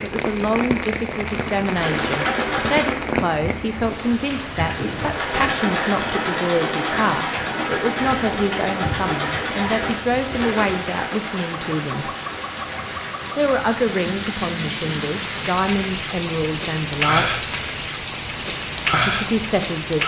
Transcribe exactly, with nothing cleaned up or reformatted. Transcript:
It was a long, difficult examination, but at its close he felt convinced that, if such passions knocked at the door of his heart, it was not at his own summons, and that he drove them away without listening to them. There were other rings upon her fingers, diamonds, emeralds, and the like, but it is settled with